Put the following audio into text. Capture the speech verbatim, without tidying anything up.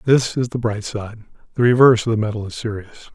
This is the bright side. The reverse of the medal is serious.